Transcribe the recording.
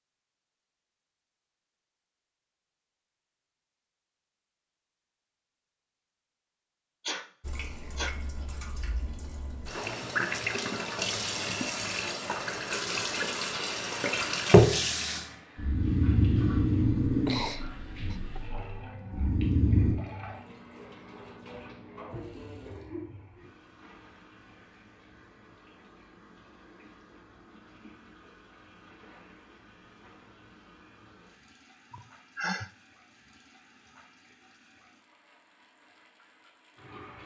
(no speech)